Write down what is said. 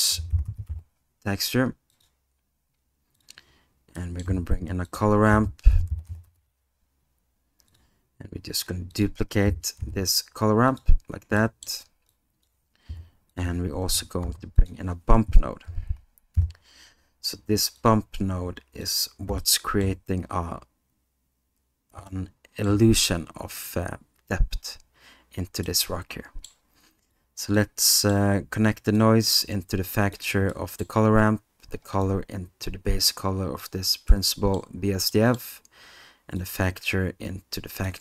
texture, and we're going to bring in a color ramp, and we're just going to duplicate this color ramp like that. And we're also going to bring in a bump node. So this bump node is what's creating an illusion of depth into this rock here. So let's connect the noise into the factor of the color ramp, the color into the base color of this principled BSDF, and the factor into the